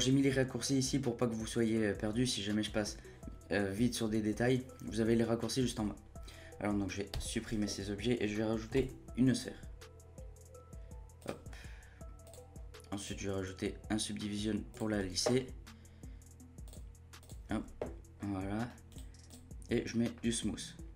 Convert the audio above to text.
J'ai mis les raccourcis ici pour pas que vous soyez perdus si jamais je passe vite sur des détails. Vous avez les raccourcis juste en bas. Alors donc je vais supprimer ces objets et je vais rajouter une sphère. Hop. Ensuite je vais rajouter un subdivision pour la lisser. Hop. Voilà. Et je mets du smooth.